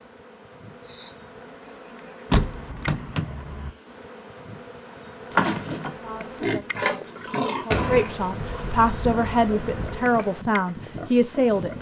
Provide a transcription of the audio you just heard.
grape shot passed overhead with its terrible sound, he assailed it,